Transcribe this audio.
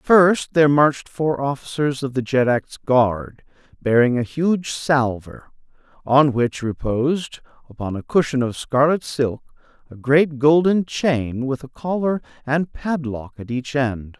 First, there marched 4 officers of the Jedak's guard, bearing a huge salver, on which reposed, upon a cushion of scarlet silk, a great golden chain with a collar and padlock at each end.